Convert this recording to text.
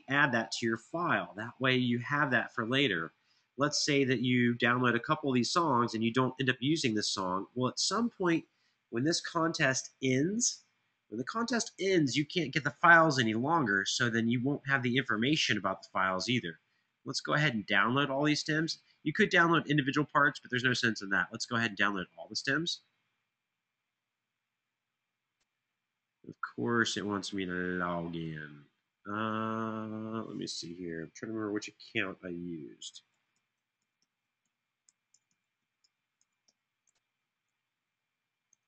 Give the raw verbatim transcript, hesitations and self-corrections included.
add that to your file. That way you have that for later. Let's say that you download a couple of these songs and you don't end up using this song. Well, at some point when this contest ends, when the contest ends, you can't get the files any longer, so then you won't have the information about the files either. Let's go ahead and download all these stems. You could download individual parts, but there's no sense in that. Let's go ahead and download all the stems. Of course, it wants me to log in. Uh, let me see here. I'm trying to remember which account I used.